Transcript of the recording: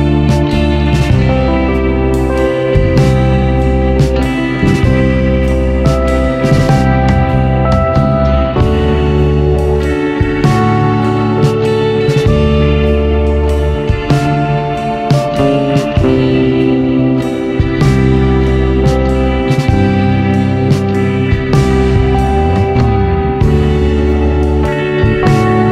(no speech)